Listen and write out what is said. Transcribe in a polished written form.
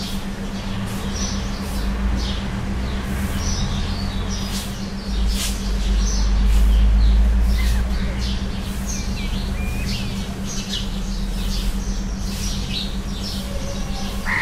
(no speech)